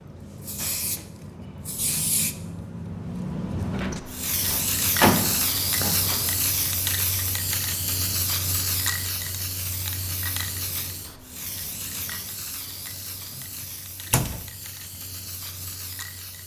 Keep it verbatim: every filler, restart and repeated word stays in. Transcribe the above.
(no speech)